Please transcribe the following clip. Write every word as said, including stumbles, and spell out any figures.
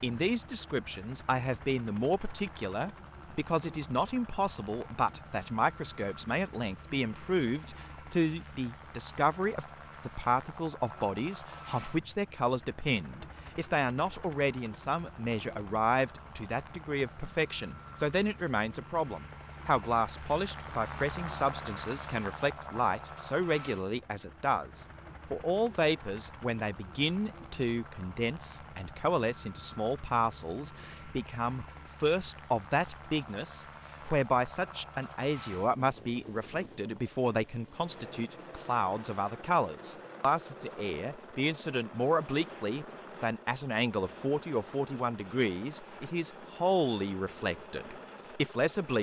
In these descriptions I have been the more particular, because it is not impossible but that microscopes may at length be improved to the discovery of the particles of bodies on which their colours depend, if they are not already in some measure arrived to that degree of perfection. So then it remains a problem, how glass polished by fretting substances can reflect light so regularly as it does. For all vapours, when they begin to condense and coalesce into small parcels, become first of that bigness whereby such an azure must be reflected before they can constitute clouds of other colours. Glass into air, the incident more obliquely than at an angle of forty or forty-one degrees, it is wholly reflected. If less obliquely,